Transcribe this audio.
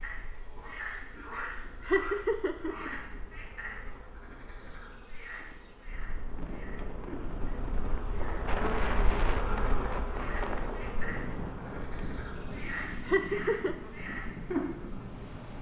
(no speech)